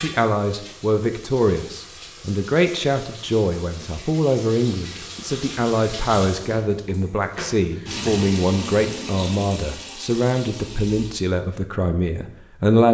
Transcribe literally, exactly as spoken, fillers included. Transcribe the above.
The Allies were victorious, and a great shout of joy went up all over England. So the Allied powers gathered in the Black Sea, forming one great armada, surrounded the peninsula of the Crimea, and landed